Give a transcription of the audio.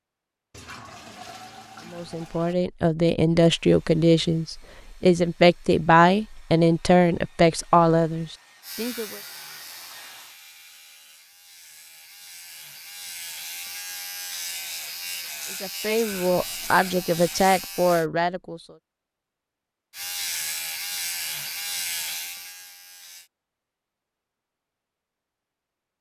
The most important of the industrial conditions is infected by and in turn affects all others. These are what is a favorable object of attack for a radical social.